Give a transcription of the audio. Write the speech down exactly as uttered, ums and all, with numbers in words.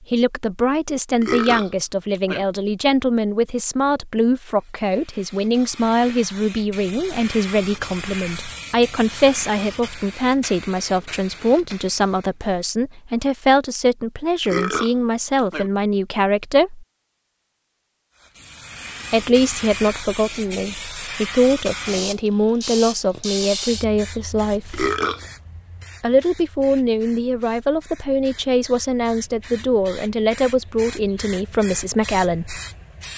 He looked the brightest and the youngest of living elderly gentlemen, with his smart blue frock coat, his winning smile, his ruby ring, and his ready compliment. I confess I have often fancied myself transformed into some other person, and have felt a certain pleasure in seeing myself in my new character. At least he had not forgotten me. He thought of me, and he mourned the loss of me every day of his life. A little before noon the arrival of the pony chaise was announced at the door, and a letter was brought in to me from Missus Macallan.